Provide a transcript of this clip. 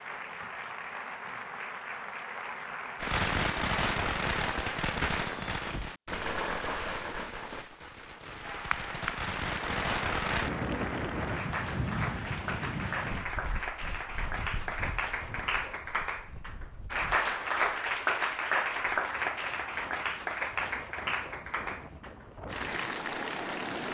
(no speech)